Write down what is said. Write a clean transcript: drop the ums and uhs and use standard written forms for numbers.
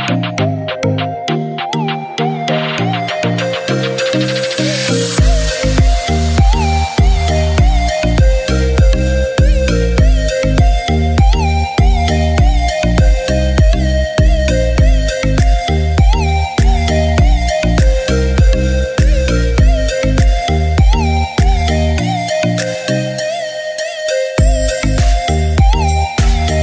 (no speech)